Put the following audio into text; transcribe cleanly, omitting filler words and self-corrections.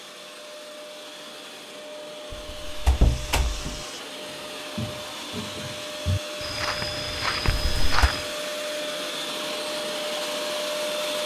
(no speech)